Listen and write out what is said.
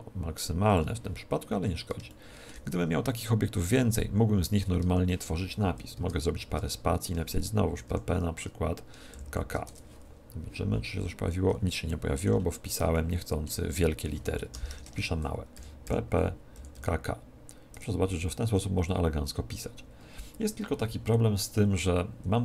maksymalne w tym przypadku, ale nie szkodzi. Gdybym miał takich obiektów więcej, mógłbym z nich normalnie tworzyć napis. Mogę zrobić parę spacji i napisać znowuż pp na przykład kk. Zobaczymy, czy się coś pojawiło. Nic się nie pojawiło, bo wpisałem niechcący wielkie litery. Wpiszę małe. pp kk. Proszę zobaczyć, że w ten sposób można elegancko pisać. Jest tylko taki problem z tym, że mam